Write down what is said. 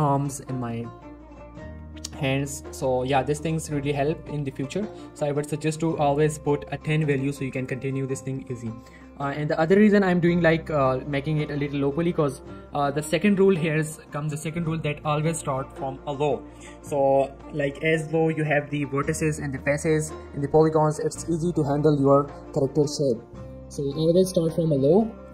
arms and my hands. So yeah, these things really help in the future. So I would suggest to always put a 10 value so you can continue this thing easy. And the other reason I'm doing like making it a little locally, because the second rule here comes the second rule that always start from a low. So like as low you have the vertices and the faces and the polygons, it's easy to handle your character shape. So you always start from a low